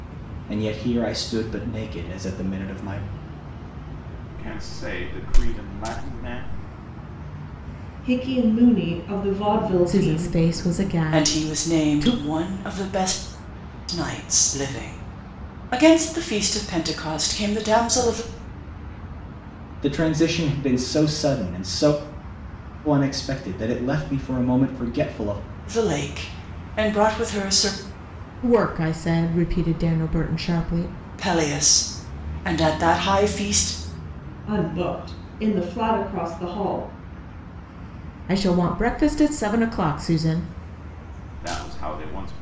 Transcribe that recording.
And yet here I stood but naked as at the minute of my... Can't say the creed in Latin, man. Hickey and Mooney of the vaudeville team. Susan's face was aghast. And he was named one of the best knights living. Against the feast of Pentecost came the damsel of... The transition had been so sudden and so unexpected that it left me for a moment forgetful of the lake, and brought with her Sir... Work, I said, repeated Daniel Burton sharply. Peleus, and at that high feast... Unbooked, in the flat across the hall. I shall want breakfast at 7 o'clock, Susan. That was how they once